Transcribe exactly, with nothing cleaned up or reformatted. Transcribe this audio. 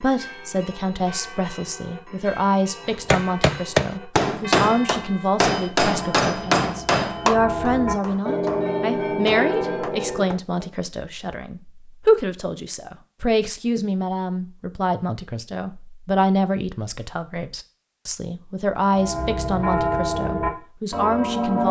"But," said the Countess breathlessly, with her eyes fixed on Monte Cristo, whose arm she convulsively pressed with both hands, "we are friends, are we not?" "I married!" exclaimed Monte Cristo, shuddering. "Who could have told you so?" "Pray excuse me, madame," replied Monte Cristo, "but I never eat muscatel grapes." With her eyes fixed on Monte Cristo, whose arm she convulsively